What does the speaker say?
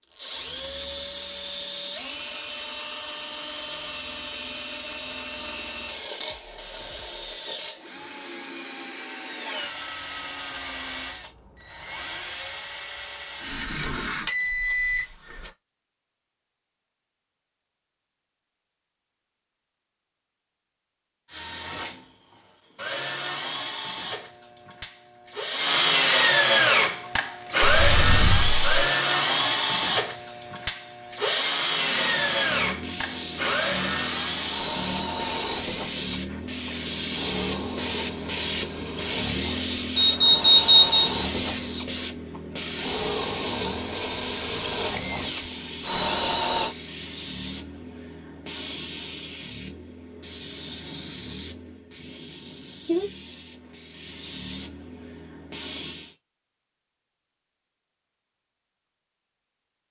(no speech)